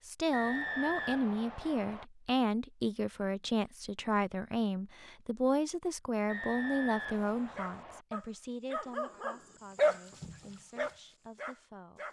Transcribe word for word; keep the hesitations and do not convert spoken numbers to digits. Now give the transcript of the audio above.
Still, no enemy appeared, and, eager for a chance to try their aim, the boys of the square boldly left their own haunts and proceeded down the cross causeway in search of the foe.